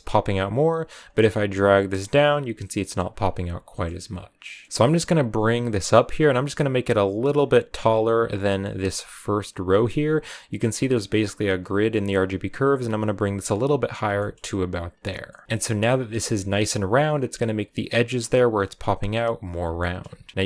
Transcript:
popping out more, but if I drag this down, you can see it's not popping out quite as much. So I'm just going to bring this up here, and I'm just going to make it a little bit taller than this first row here. You can see there's basically a grid in the RGB curves, and I'm going to bring this a little bit higher to about there. And so now that this is nice and round, it's going to make the edges there where it's popping out more round. Now